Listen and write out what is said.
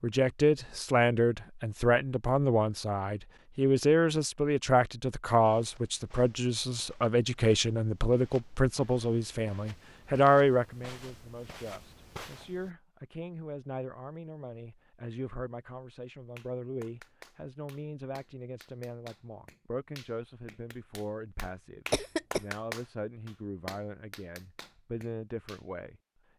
Rejected, slandered, and threatened upon the one side, he was irresistibly attracted to the cause which the prejudices of education and the political principles of his family had already recommended as the most just. Monsieur, a king who has neither army nor money, as you have heard my conversation with my brother Louis, has no means of acting against a man like Monk. Broken Joseph had been before impassive. Now of a sudden he grew violent again, but in a different way.